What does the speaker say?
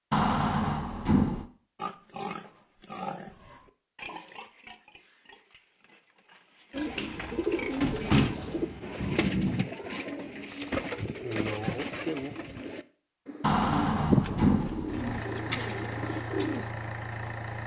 (no speech)